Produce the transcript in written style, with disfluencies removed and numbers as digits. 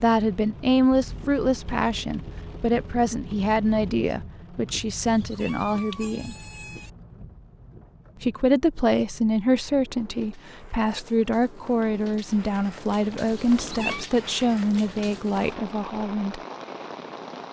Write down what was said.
That had been aimless, fruitless passion, but at present he had an idea, which she scented in all her being. She quitted the place, and in her certainty passed through dark corridors and down a flight of oaken steps that shone in the vague light of a hall window.